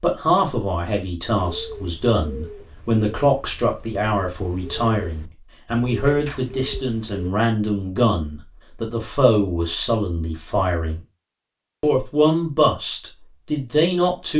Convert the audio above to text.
But half of our heavy task was done when the clock struck the hour for retiring, and we heard the distant and random gun that the foe was sullenly firing. Forth one bust, did they not